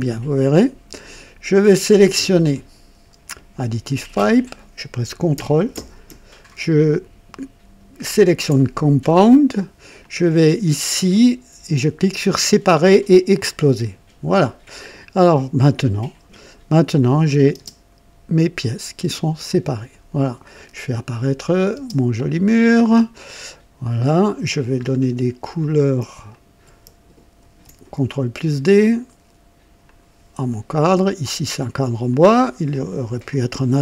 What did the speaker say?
Bien, vous verrez. Je vais sélectionner Additive Pipe, je presse CTRL, je sélectionne Compound, je vais ici et je clique sur Séparer et Exploser. Voilà. Alors maintenant j'ai mes pièces qui sont séparées. Voilà. Je fais apparaître mon joli mur. Voilà. Je vais donner des couleurs. CTRL+D. À mon cadre. Ici c'est un cadre en bois. Il aurait pu être un